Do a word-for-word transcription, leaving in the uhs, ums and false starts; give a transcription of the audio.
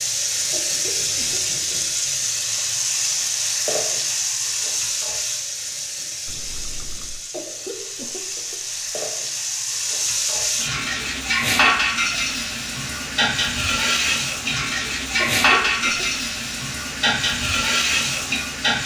(no speech)